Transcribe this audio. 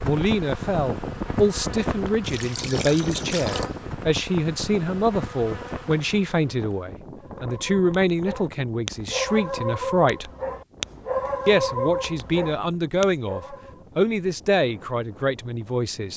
Morlina fell, all stiff and rigid, into the baby's chair, as she had seen her mother fall when she fainted away, and the 2 remaining little Kenwigses shrieked in affright. "Yes, and what she's been a undergoing of, only this day!" cried a great many voices.